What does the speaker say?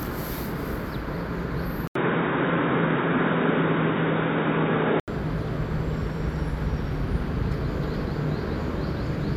(no speech)